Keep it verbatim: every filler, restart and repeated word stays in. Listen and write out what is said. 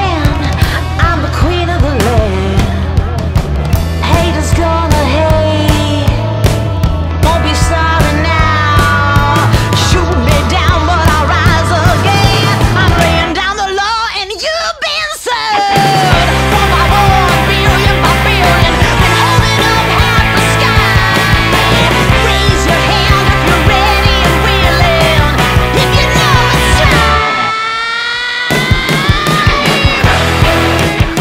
I'm the queen of the land. Haters gonna hate, won't be sorry now. Shoot me down, but I'll rise again. I'm laying down the law and you've been served. For my one billion, my billion, been holding up half the sky. Raise your hand if you're ready and willing, if you know it's right.